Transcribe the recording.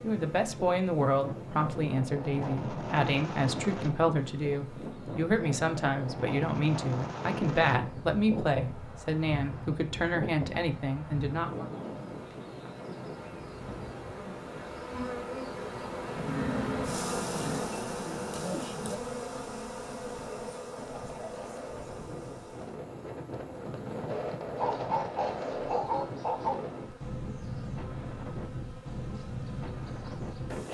"You are the best boy in the world," promptly answered Daisy, adding, as truth compelled her to do, "You hurt me sometimes, but you don't mean to." "I can bat. Let me play," said Nan, who could turn her hand to anything and did not want.